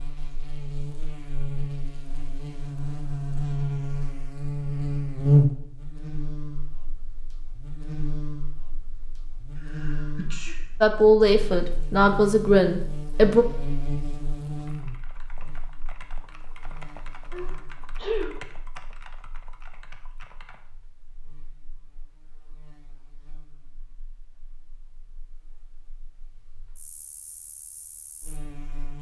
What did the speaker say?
Paul wavered. That was a grin.